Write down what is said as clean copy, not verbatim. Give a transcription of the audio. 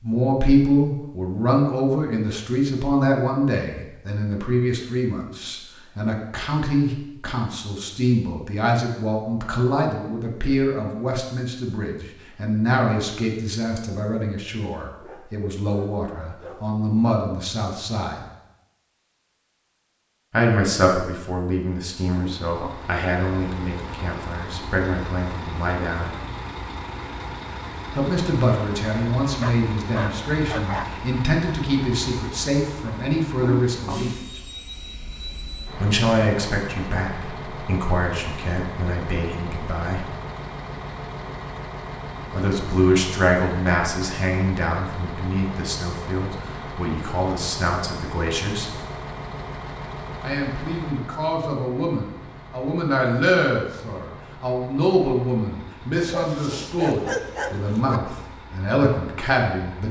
More people were run over in the streets upon that one day than in the previous 3 months, and a County Council steamboat, the Izaak Walton, collided with a pier of Westminster Bridge, and narrowly escaped disaster by running ashore (it was low water) on the mud on the south side. I had my supper before leaving the steamer, so I had only to make a campfire, spread my blanket, and lie down. But Mr. Butteridge, having once made his demonstration, intended to keep his secret safe from any further risk of leakage. "When shall I expect you back?" inquired Choquette when I bade him goodbye. "Are those bluish draggled masses hanging down from beneath the snowfields what you call the snouts of the glaciers?" "I am pleading the cause of a woman I love, sir, a noble woman, misunderstood, with a mouth, an eloquent cavity